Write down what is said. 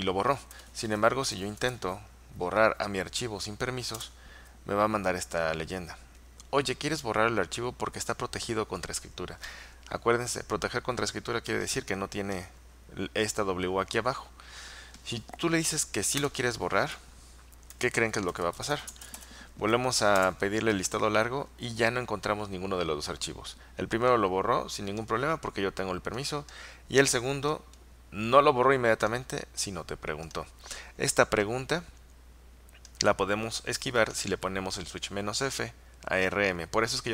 y lo borró. Sin embargo, si yo intento borrar a mi archivo sin permisos, me va a mandar esta leyenda. Oye, ¿quieres borrar el archivo porque está protegido contra escritura? Acuérdense, proteger contra escritura quiere decir que no tiene esta W aquí abajo. Si tú le dices que sí lo quieres borrar, ¿qué creen que es lo que va a pasar? Volvemos a pedirle el listado largo y ya no encontramos ninguno de los dos archivos. El primero lo borró sin ningún problema porque yo tengo el permiso, y el segundo no lo borró inmediatamente, sino te preguntó. Esta pregunta la podemos esquivar si le ponemos el switch -F a RM. Por eso es que